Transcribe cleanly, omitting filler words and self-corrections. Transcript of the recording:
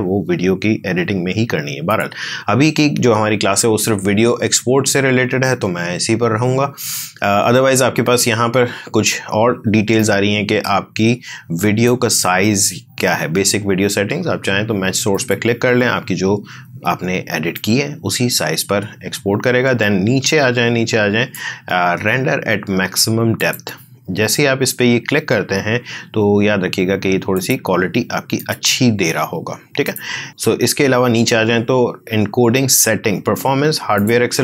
वो वीडियो की एडिटिंग में ही करनी है। बहरहाल अभी की जो हमारी क्लास है वो सिर्फ वीडियो एक्सपोर्ट से रिलेटेड है, तो मैं इसी पर रहूँगा। अदरवाइज़ आपके पास यहाँ पर कुछ और डिटेल्स आ रही हैं कि आपकी वीडियो का साइज़ क्या है, बेसिक वीडियो सेटिंग्स। आप चाहें तो मैच सोर्स पर क्लिक कर लें, आपकी जो आपने एडिट की है उसी साइज़ पर एक्सपोर्ट करेगा। देन नीचे आ जाएं रेंडर एट मैक्सिमम डेप्थ। जैसे ही आप इस पर ये क्लिक करते हैं तो याद रखिएगा कि ये थोड़ी सी क्वालिटी आपकी अच्छी दे रहा होगा, ठीक है। सो इसके अलावा नीचे आ जाएं तो इनकोडिंग सेटिंग, परफॉर्मेंस, हार्डवेयर